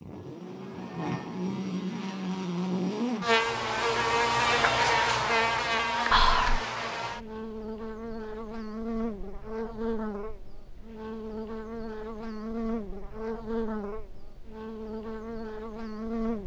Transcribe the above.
(no speech)